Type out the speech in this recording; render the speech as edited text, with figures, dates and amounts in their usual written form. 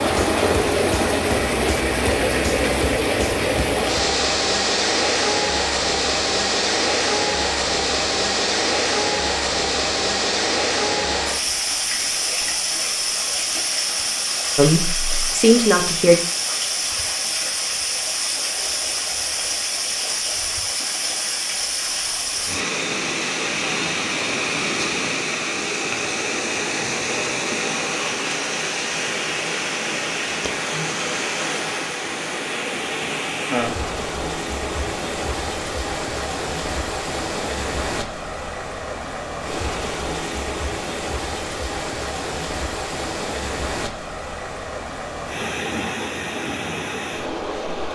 Seemed not to hear.